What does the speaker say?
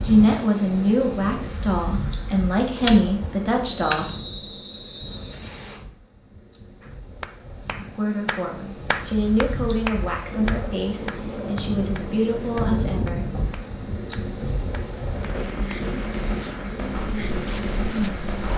Jeanette was a new wax doll, and like Henny, the Dutch doll, word or form. She had a new coating of wax on her face, and she was as beautiful as ever.